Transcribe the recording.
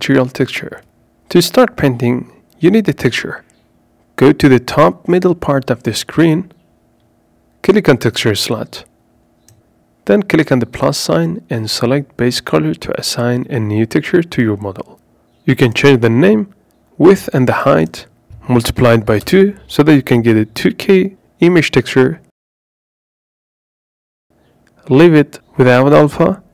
material texture. To start painting, you need a texture. Go to the top middle part of the screen, click on texture slot. Then click on the plus sign and select base color to assign a new texture to your model. You can change the name, width and the height multiplied by 2 so that you can get a 2K image texture. Leave it without alpha